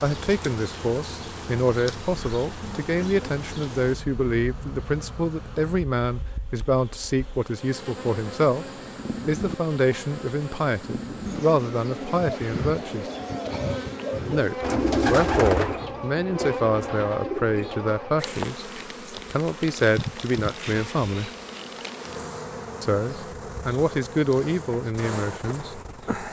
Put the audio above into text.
I have taken this course in order, if possible, to gain the attention of those who believe that the principle that every man is bound to seek what is useful for himself is the foundation of impiety rather than of piety and virtue. Note: wherefore men, in so far as they are a prey to their passions, cannot be said to be naturally in harmony. So, and what is good or evil in the emotions